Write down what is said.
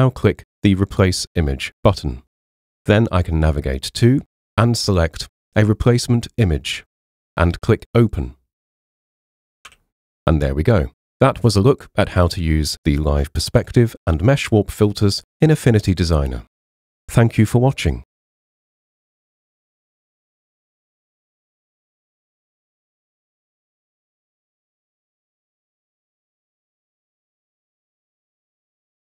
Now click the Replace Image button. Then I can navigate to and select a replacement image and click Open. And there we go. That was a look at how to use the Live Perspective and Mesh Warp filters in Affinity Designer. Thank you for watching.